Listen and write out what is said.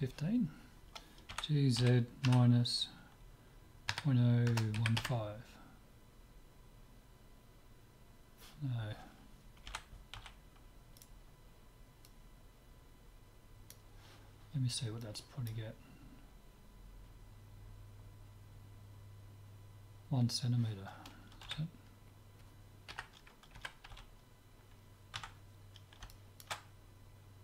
15 GZ minus 0.015. No. Let me see what that's putting at. 1 centimeter.